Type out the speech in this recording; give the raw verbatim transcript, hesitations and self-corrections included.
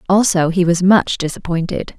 Also, he was much disappointed.